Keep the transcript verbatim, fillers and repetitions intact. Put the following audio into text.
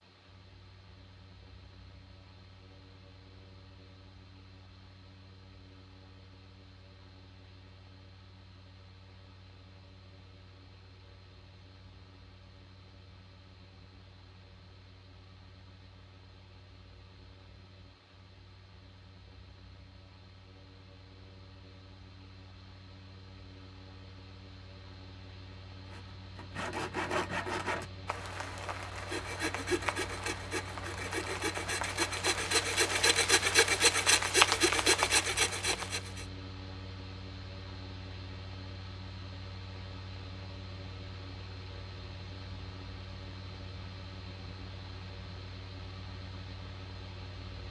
(no speech)